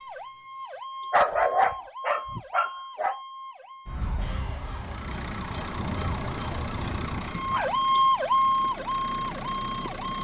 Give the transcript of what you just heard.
(no speech)